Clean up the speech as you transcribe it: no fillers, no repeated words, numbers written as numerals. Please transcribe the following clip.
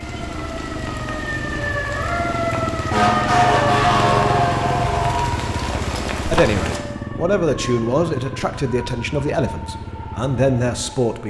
At any rate, whatever the tune was, it attracted the attention of the elephants, and then their sport began.